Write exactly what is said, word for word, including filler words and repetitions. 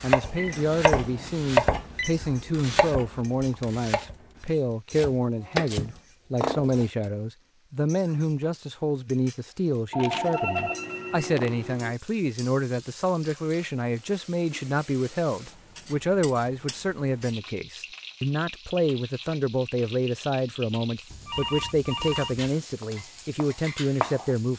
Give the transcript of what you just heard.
On this paved yard are to be seen, pacing to and fro from morning till night, pale, careworn, and haggard, like so many shadows, the men whom justice holds beneath the steel she is sharpening. I said anything I please in order that the solemn declaration I have just made should not be withheld, which otherwise would certainly have been the case. Do not play with the thunderbolt they have laid aside for a moment, but which they can take up again instantly if you attempt to intercept their movement.